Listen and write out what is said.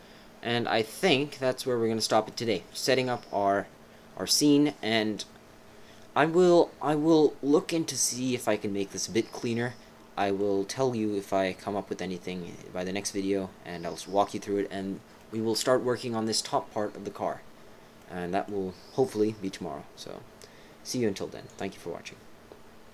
And I think that's where we're going to stop it today, setting up our scene, and I will look into see if I can make this a bit cleaner. I will tell you if I come up with anything by the next video, and I'll walk you through it, and we will start working on this top part of the car, and that will hopefully be tomorrow. So see you until then. Thank you for watching.